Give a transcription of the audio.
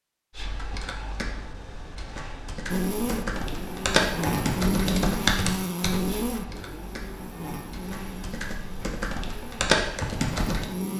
(no speech)